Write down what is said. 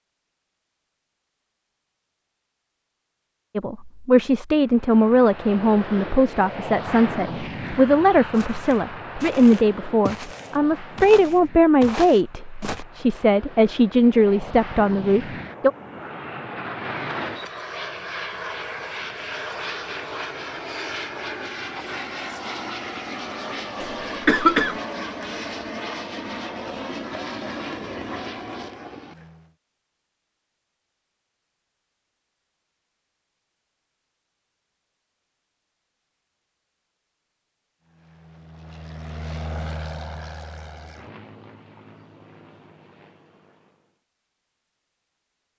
where she stayed until Marilla came home from the post office at sunset with a letter from Priscilla, written the day before. "I'm afraid it won't bear my weight," she said as she gingerly stepped on the roof.